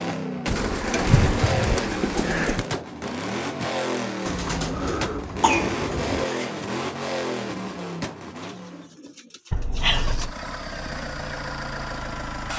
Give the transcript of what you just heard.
(no speech)